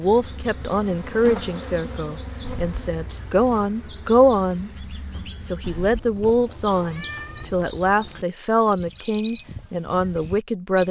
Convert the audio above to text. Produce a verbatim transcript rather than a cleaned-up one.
Wolf kept on encouraging Ferko and said, "Go on, go on." So he led the wolves on, till at last they fell on the king and on the wicked brothers.